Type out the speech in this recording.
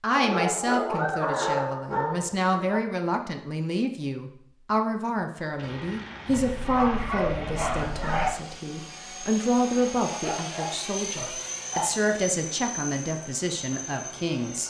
I myself, concluded Chauvelin, must now very reluctantly leave you. Au revoir, fair lady. He's a fine fellow, this Danton, said he, and rather above the average soldier. It served as a check on the deposition of kings.